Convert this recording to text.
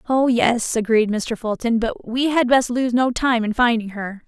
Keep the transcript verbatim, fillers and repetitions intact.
"Oh yes," agreed Mister Fulton, "but we had best lose no time in finding her."